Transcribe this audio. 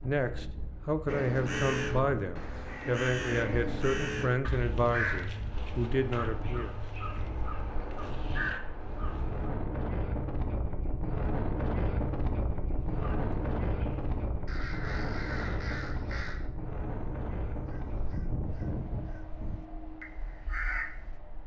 Next, how could I have come by them? Evidently I had certain friends and advisers who did not appear.